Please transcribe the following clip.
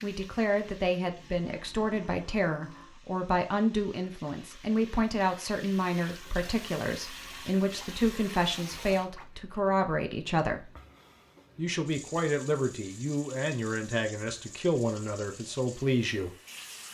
We declared that they had been extorted by terror or by undue influence, and we pointed out certain minor particulars in which the two confessions failed to corroborate each other. You shall be quite at liberty, you and your antagonist, to kill one another if it so please you.